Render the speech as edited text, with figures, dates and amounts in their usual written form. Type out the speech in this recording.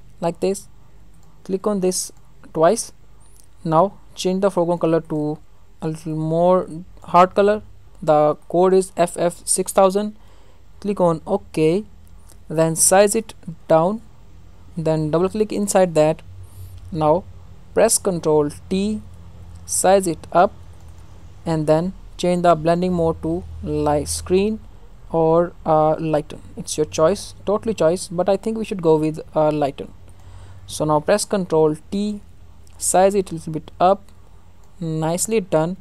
like this. Click on this twice. Now change the foreground color to a little more hard color. The code is FF6000. Click on OK, then size it down, then double click inside that. Now press Ctrl T, size it up, and then change the blending mode to light screen or lighten. It's your choice, totally choice, but I think we should go with lighten. So now press Ctrl T, size it a little bit up. Nicely done.